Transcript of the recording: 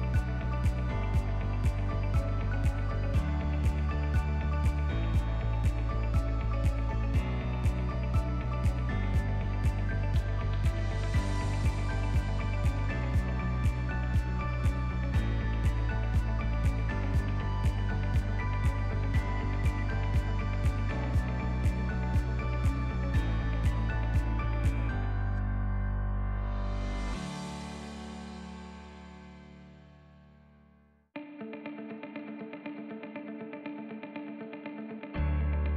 (no speech)